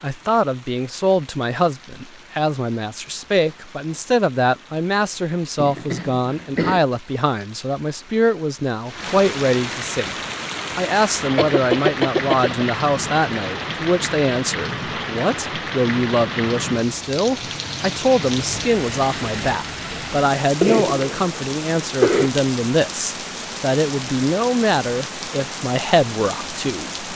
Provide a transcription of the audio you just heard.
I thought of being sold to my husband, as my master spake, but instead of that, my master himself was gone, and I left behind, so that my spirit was now quite ready to sink. I asked them whether I might not lodge in the house that night, to which they answered, "What? Will you love Englishmen still?" I told them the skin was off my back, but I had no other comforting answer from them than this, that it would be no matter if my head were off too.